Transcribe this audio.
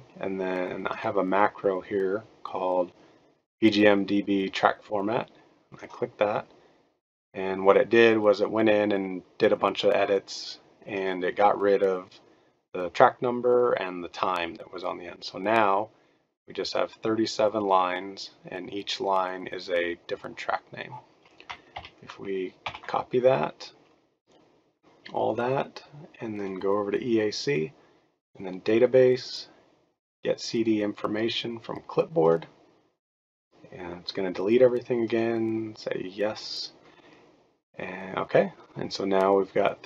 and then I have a macro here called BGMDB track format. I clicked that, and what it did was it went in and did a bunch of edits, and it got rid of the track number and the time that was on the end. So now we just have 37 lines, and each line is a different track name. If we copy that, all that, and then go over to EAC, and then database, get CD information from clipboard, and it's going to delete everything again, say yes, and okay, and so now we've got